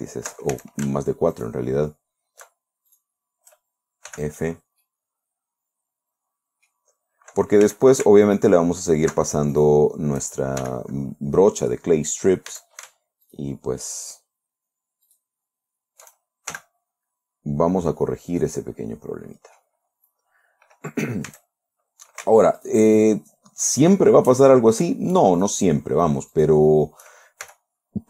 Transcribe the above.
dices, o más de 4 en realidad. F. Porque después obviamente le vamos a seguir pasando nuestra brocha de clay strips. Y pues vamos a corregir ese pequeño problemita. Ahora, ¿siempre va a pasar algo así? No, no siempre, vamos, pero